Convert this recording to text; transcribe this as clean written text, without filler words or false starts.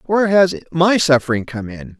Where has my suffering come in?